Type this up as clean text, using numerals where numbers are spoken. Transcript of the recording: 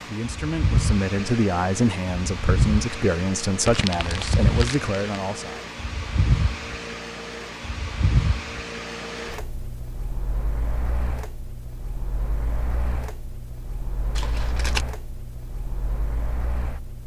The instrument was submitted to the eyes and hands of persons experienced in such matters, and it was declared on all sides.